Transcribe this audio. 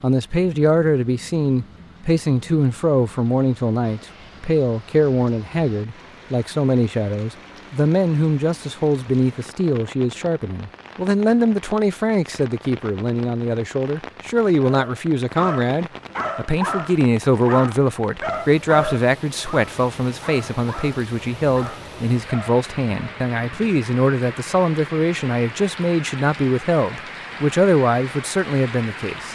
On this paved yard are to be seen, pacing to and fro from morning till night, pale, careworn, and haggard, like so many shadows, the men whom justice holds beneath the steel she is sharpening. "Well, then lend them the 20 francs, said the keeper, leaning on the other shoulder. "Surely you will not refuse a comrade." A painful giddiness overwhelmed Villefort. Great drops of acrid sweat fell from his face upon the papers which he held in his convulsed hand. "I please, in order that the solemn declaration I have just made should not be withheld, which otherwise would certainly have been the case."